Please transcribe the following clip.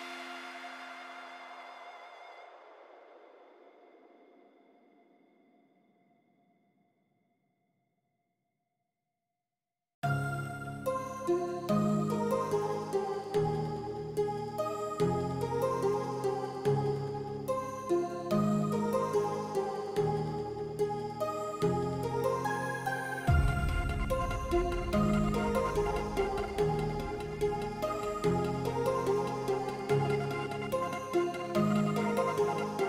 (no speech)